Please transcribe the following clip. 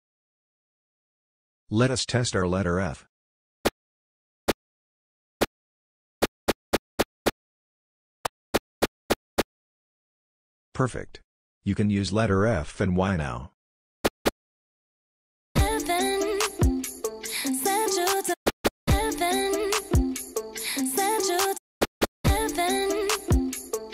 Let us test our letter F. Perfect. You can use letter F and Y now.